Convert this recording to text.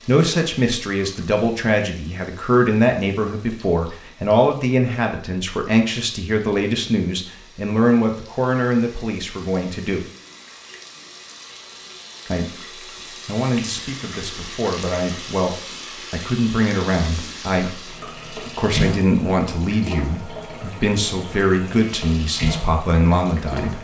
No such mystery as the double tragedy had occurred in that neighborhood before, and all of the inhabitants were anxious to hear the latest news and learn what the coroner and the police were going to do. I wanted to speak of this before, but I couldn't bring it around. Of course, I didn't want to leave you. You've been so very good to me since Papa and Mama died.